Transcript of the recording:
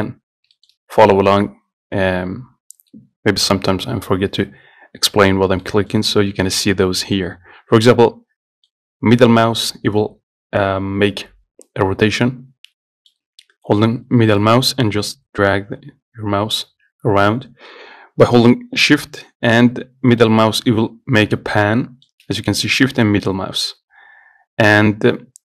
follow along. Maybe sometimes I forget to explain what I'm clicking, so you can see those here. For example, middle mouse, it will make a rotation. Holding middle mouse and just drag your mouse around. By holding shift and middle mouse, it will make a pan. As you can see, shift and middle mouse. And